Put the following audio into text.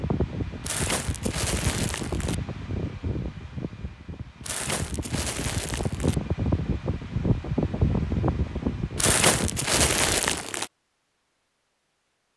(no speech)